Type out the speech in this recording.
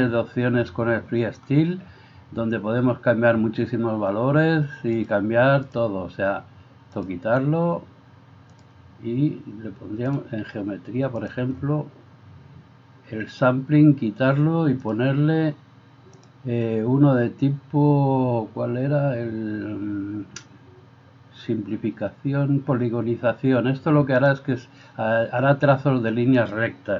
de opciones con el FreeStyle, donde podemos cambiar muchísimos valores y cambiar todo, o sea, esto quitarlo y le pondríamos en geometría, por ejemplo, el sampling, quitarlo y ponerle uno de tipo, ¿cuál era? El simplificación, poligonización. Esto lo que hará es que hará trazos de líneas rectas.